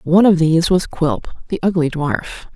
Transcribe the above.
One of these was Quilp, the ugly dwarf.